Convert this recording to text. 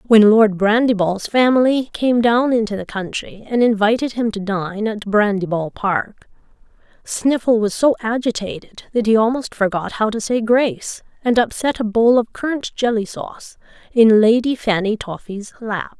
When Lord Brandyball's family came down into the country and invited him to dine at Brandyball Park, Sniffle was so agitated that he almost forgot how to say grace, and upset a bowl of currant jelly sauce in Lady Fanny Toffee's lap.